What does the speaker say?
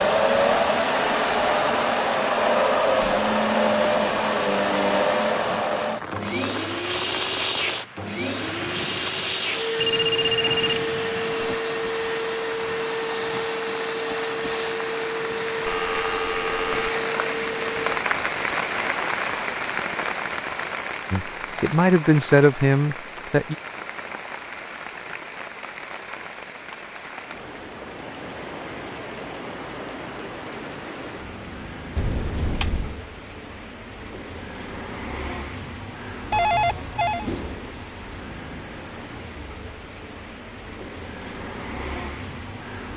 It might have been said of him that